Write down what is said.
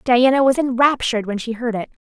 Diana was enraptured when she heard it.